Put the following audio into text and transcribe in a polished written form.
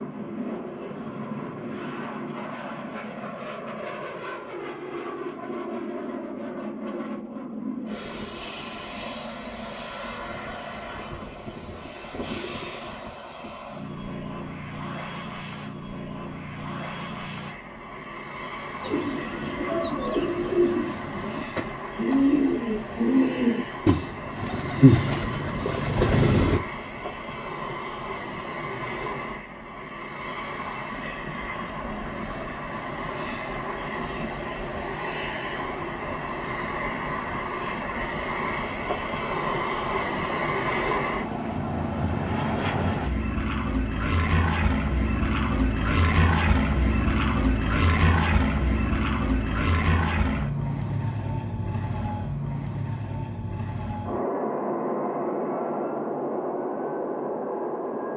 (no speech)